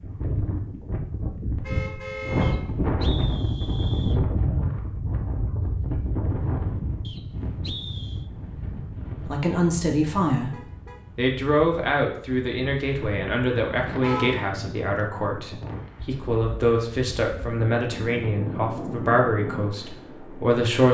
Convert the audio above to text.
like an unsteady fire. They drove out through the inner gateway and under the echoing gatehouse of the outer court, equal of those fished up from the Mediterranean off the Barbary coast, or the shores